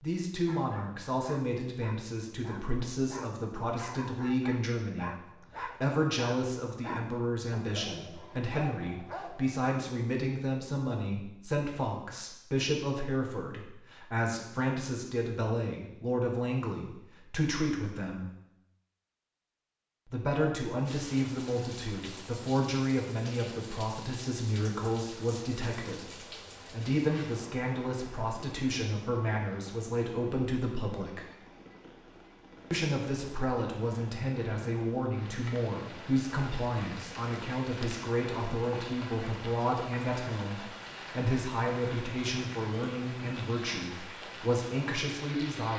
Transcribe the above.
These two monarchs also made advances to the princes of the Protestant League in Germany, ever jealous of the emperor's ambition, and Henry, besides remitting them some money, sent Fox, Bishop of Hereford, as Francis did Bellay, Lord of Langley, to treat with them. The better to undeceive the multitude, the forgery of many of the prophetess's miracles was detected, and even the scandalous prostitution of her manners was laid open to the public. The execution of this prelate was intended as a warning to more, whose compliance, on account of his great authority both abroad and at home, and his high reputation for learning and virtue, was anxiously desired